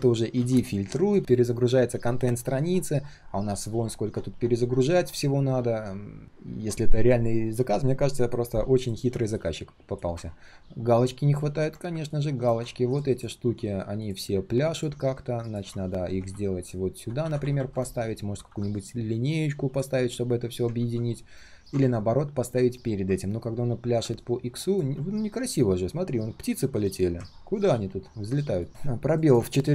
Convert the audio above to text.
ты уже иди фильтруй, перезагружается контент страницы, а у нас вон сколько тут перезагружать всего надо. Если это реальный заказ, мне кажется, просто очень хитрый заказчик попался. Галочки не хватает, конечно же, галочки. Вот эти штуки, они все пляшут как-то, значит, надо их сделать вот сюда, например, поставить, может какую-нибудь линеечку поставить, чтобы это все объединить. Или наоборот поставить перед этим. Но когда он пляшет по иксу, некрасиво же. Смотри, птицы полетели. Куда они тут взлетают? Пробел в 4